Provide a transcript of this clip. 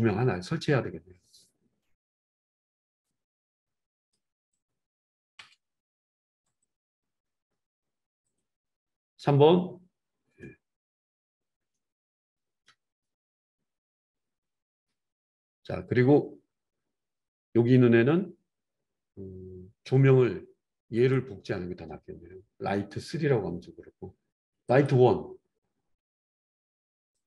명 하나 설치해야 되겠네요. (3번) 자, 그리고 여기 있는 애는 조명을 얘를 복제하는 게 더 낫겠네요. 라이트 3라고 하면 좀 그렇고, 라이트 1